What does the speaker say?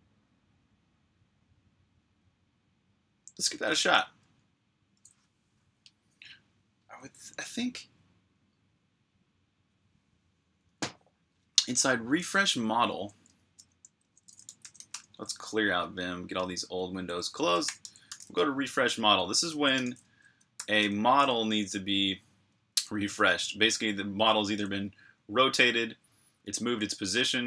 Let's give that a shot. I think inside refresh model, let's clear out Vim, get all these old windows closed. We'll go to refresh model. This is when a model needs to be refreshed. Basically, the model's either been rotated, it's moved its position,